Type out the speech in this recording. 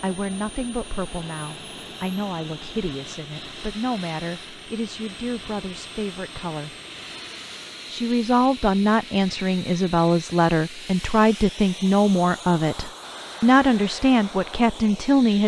I wear nothing but purple now. I know I look hideous in it, but no matter. It is your dear brother's favorite color." She resolved on not answering Isabella's letter, and tried to think no more of it. Not understand what Captain Tilney had